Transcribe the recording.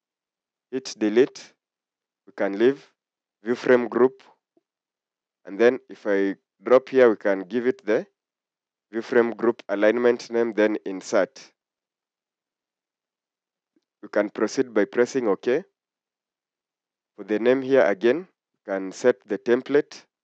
hit delete. We can leave view frame group, and then if I drop here, we can give it the view frame group alignment name, then insert. We can proceed by pressing OK. For the name here again, we can set the template